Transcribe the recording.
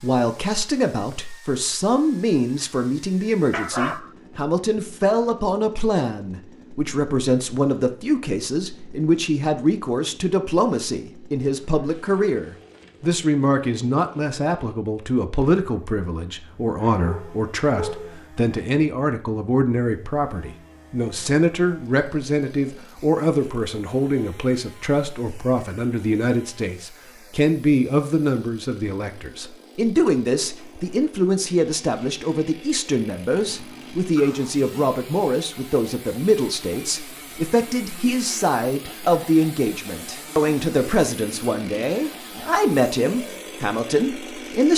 While casting about for some means for meeting the emergency, Hamilton fell upon a plan, which represents one of the few cases in which he had recourse to diplomacy in his public career. This remark is not less applicable to a political privilege, or honor, or trust than to any article of ordinary property. No senator, representative, or other person holding a place of trust or profit under the United States can be of the numbers of the electors. In doing this, the influence he had established over the eastern members, with the agency of Robert Morris with those of the middle states, effected his side of the engagement. Going to the president's one day, I met him, Hamilton, in the